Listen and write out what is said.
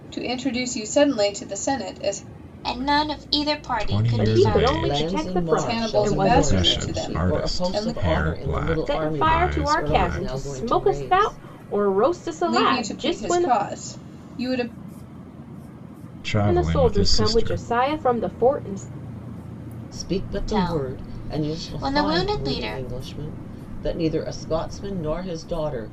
To introduce you suddenly to the Senate as... And none of either party could desire Hannibal's ambassador to them. And set fire to our cabin, smoke us out, or roast us alive, just when cause. You would have... And the soldiers come with Josiah from the fort and... Speak but the word, and you shall find, the wounded leader, Englishman, that neither a Scotsman nor his daughter